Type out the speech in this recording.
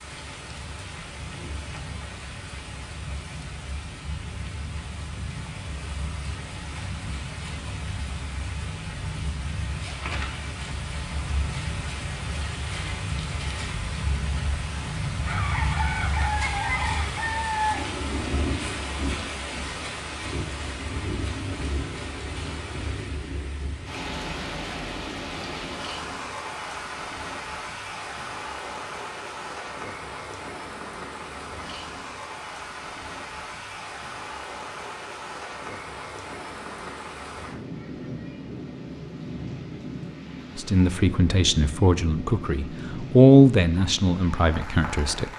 In the frequentation of fraudulent cookery, all their national and private characteristics.